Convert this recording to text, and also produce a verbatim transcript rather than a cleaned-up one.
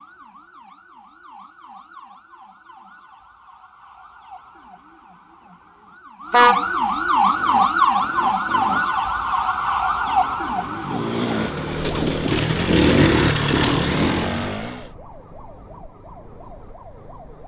(no speech)